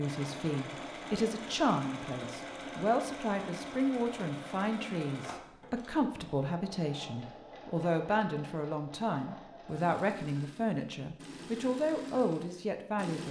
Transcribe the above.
His fee. It is a charming place, well supplied with spring water and fine trees. A comfortable habitation, although abandoned for a long time, without reckoning the furniture, which although old is yet valuable.